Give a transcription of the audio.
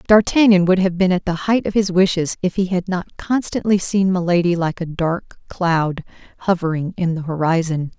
D'Artagnan would have been at the height of his wishes if he had not constantly seen Milady like a dark cloud hovering in the horizon.